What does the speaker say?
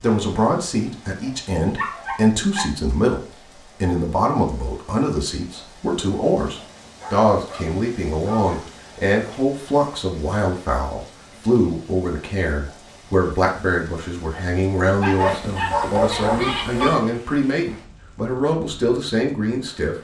There was a broad seat at each end and 2 seats in the middle, and in the bottom of the boat, under the seats, were 2 oars. Dogs came leaping along, and whole flocks of wildfowl flew over the cairn, where blackberry bushes were hanging round the oar stone. All of a sudden, a young and pretty maiden, but her robe was still the same green stiff